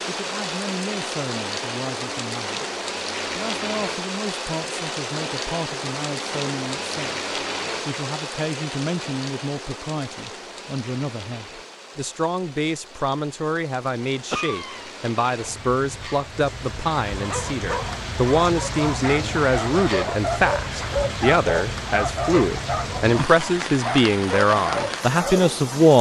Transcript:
We could add many more ceremonies arising from marriage, but as they are for the most part such as make a part of the marriage ceremony itself, we shall have occasion to mention them with more propriety under another head. The strong base promontory have I made shape, and by the spurs plucked up the pine and cedar. The one esteems nature as rooted and fast, the other as fluid, and impresses his being thereon. The happiness of one